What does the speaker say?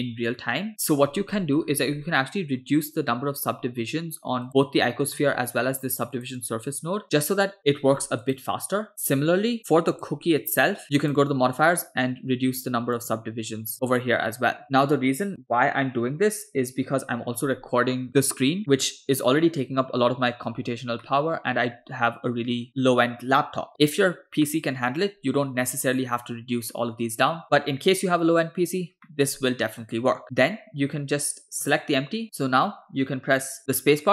in real time. So what you can do is that you can actually reduce the number of subdivisions on both the icosphere as well as the subdivision surface node, just so that it works a bit faster. Similarly, for the cookie itself, you can go to the modifiers and reduce the number of subdivisions over here as well. Now, the reason why I'm doing this is because I'm also recording the screen, which is already taking up a lot of my computational power, and I have a really low-end laptop. If your PC can handle it, you don't necessarily have to reduce all of these down, but in case you have a low-end PC, this will definitely work. Then you can just select the empty. So now you can press the spacebar